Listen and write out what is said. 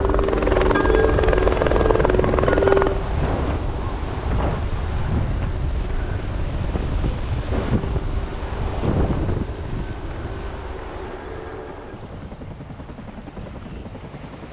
(no speech)